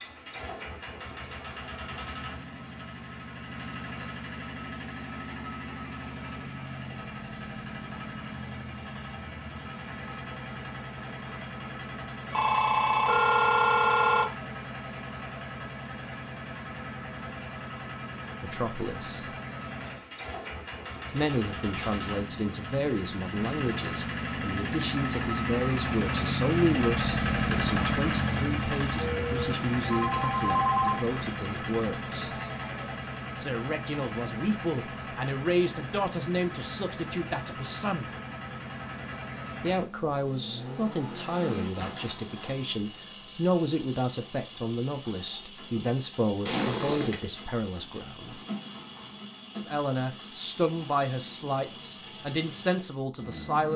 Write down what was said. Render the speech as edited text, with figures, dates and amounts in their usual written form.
Metropolis. Many have been translated into various modern languages, and the editions of his various works are so numerous that some 23 pages of the British Museum catalogue are devoted to his works. Sir Reginald was wilful and erased the daughter's name to substitute that of his son. The outcry was not entirely without justification, nor was it without effect on the novelist, who thenceforward avoided this perilous ground. Eleanor, stung by her slights and insensible to the silence